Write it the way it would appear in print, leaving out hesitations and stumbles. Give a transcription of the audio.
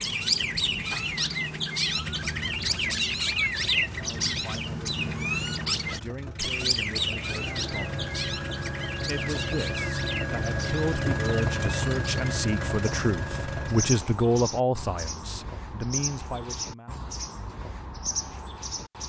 During the period in which I chose to follow. It was this that had killed the urge to search and seek for the truth, which is the goal of all science, the means by which humanity...